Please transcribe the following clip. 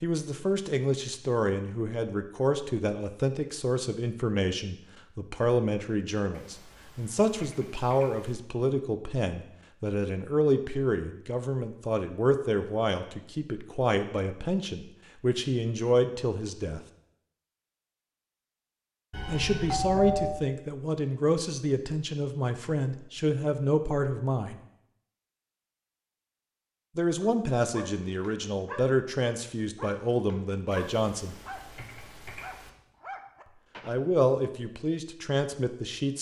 He was the first English historian who had recourse to that authentic source of information, the parliamentary journals, and such was the power of his political pen that at an early period government thought it worth their while to keep it quiet by a pension, which he enjoyed till his death. I should be sorry to think that what engrosses the attention of my friend should have no part of mine. There is one passage in the original better transfused by Oldham than by Johnson. I will, if you please, to transmit the sheets